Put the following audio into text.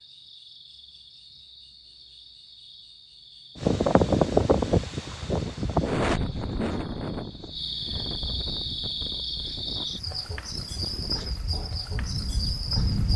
(no speech)